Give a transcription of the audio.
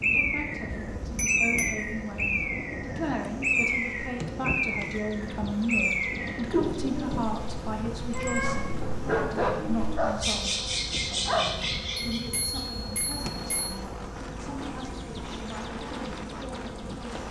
Declaring that he would pay it back to her during the coming year, and comforting her heart by his rejoicing, not by sorrow.